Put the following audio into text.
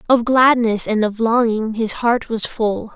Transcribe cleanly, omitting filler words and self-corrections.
Of gladness and of longing his heart was full.